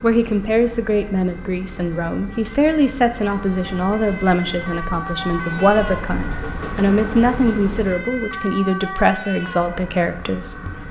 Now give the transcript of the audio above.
where he compares the great men of Greece and Rome, he fairly sets in opposition all their blemishes and accomplishments of whatever kind, and omits nothing considerable which can either depress or exalt their characters.